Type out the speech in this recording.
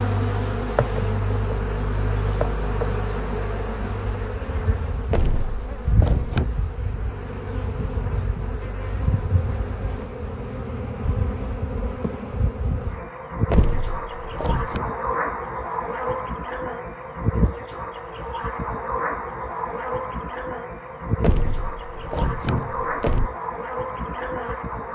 (no speech)